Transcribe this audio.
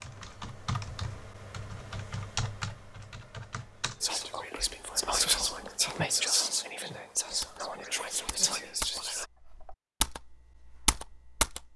(no speech)